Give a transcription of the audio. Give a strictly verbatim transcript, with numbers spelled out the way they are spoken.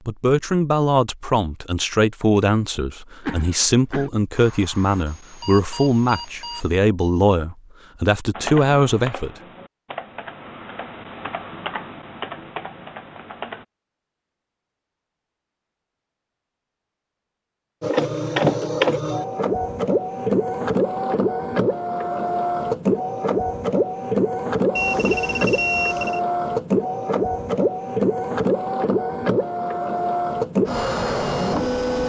But Bertrand Ballard's prompt and straightforward answers, and his simple and courteous manner, were a full match for the able lawyer, and after two hours of effort,